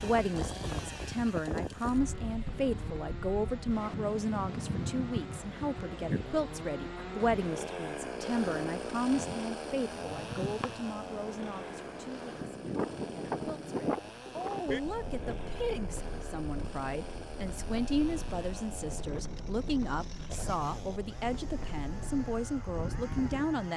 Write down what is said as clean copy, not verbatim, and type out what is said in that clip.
The wedding was to be in September, and I promised Anne faithful I'd go over to Montrose in August for 2 weeks and help her to get her quilts ready. The wedding was to be in September, and I promised Anne faithful I'd go over to Montrose in August for 2 weeks and help her to get her quilts ready. Oh, look at the pigs! Someone cried, and Squinty and his brothers and sisters, looking up, saw over the edge of the pen some boys and girls looking down on them.